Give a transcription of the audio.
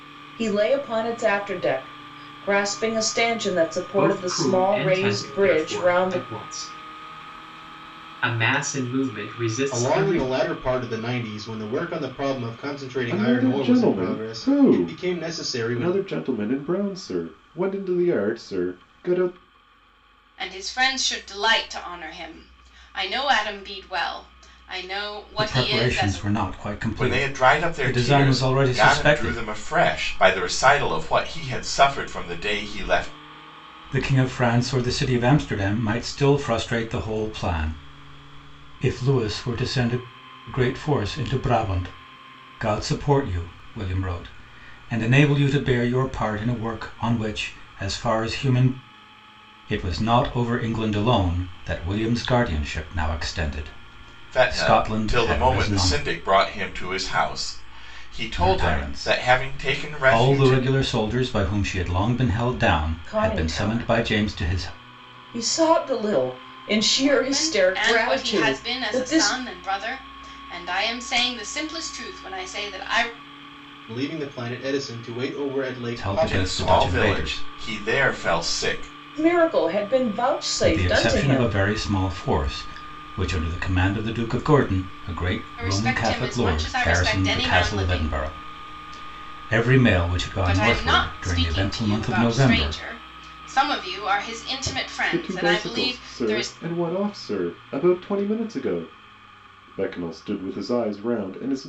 He lay upon its afterdeck, grasping a stanchion that supported the small raised bridge round the... A mass in movement resists... Along in the latter part of the 90s, when the work on the problem of concentrating iron ore was in progress, it became necessary... Another gentleman in brown, sir. Went into the yard, sir. Got out... And his friends should delight to honor him. I know Adam Bede well. I know what he is. The preparations were not quite complete. When they had dried up their tears, was already God drew them afresh by the recital of what he had suffered from the day he left. The King of France or the city of Amsterdam might still frustrate the whole plan. If Louis were to send a great force into Brabant, God support you, William wrote, and enable you to bear your part in a work on which, as far as human... It was not over England alone that William's guardianship now extended. Scotland, till the moment the syndic brought him to his house, he told him that having taken refuge... All the regular soldiers by whom she had long been held down had been summoned by James to his... He sobbed a little, in sheer hysteric gratitude. And what he has been as a son and brother, and I am saying the simplest truth when I say that I... Leaving the Planet Edison to wait over at Lake Hutch in a small village, he there fell sick. Miracle had been vouchsafed unto him. With the exception of a very small force, which under the command of the Duke of Gordon, a great Roman Catholic lord, garrisoned the castle of Edinburgh. Every mail which had gone northward during the eventful month of November... Some of you are his intimate friends, and I believe there is... And went off, sir, about 20 minutes ago. Bechamel stood with his eyes round and his